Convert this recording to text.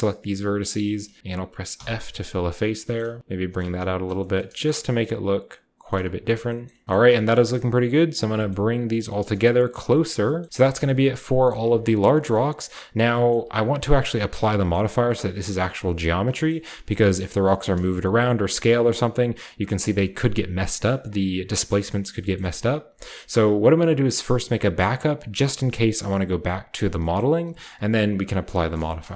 select these vertices, and I'll press F to fill a face there. Maybe bring that out a little bit just to make it look quite a bit different. All right, and that is looking pretty good. So I'm gonna bring these all together closer. So that's gonna be it for all of the large rocks. Now I want to actually apply the modifier so that this is actual geometry, because if the rocks are moved around or scale or something, you can see they could get messed up. The displacements could get messed up. So what I'm gonna do is first make a backup just in case I wanna go back to the modeling, and then we can apply the modifier.